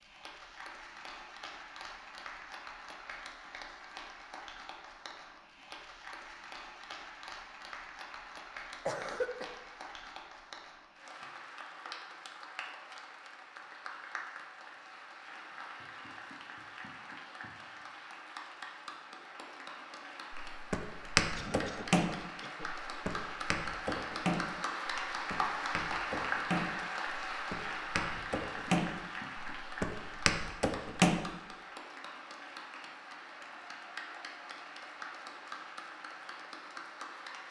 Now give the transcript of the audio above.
(no speech)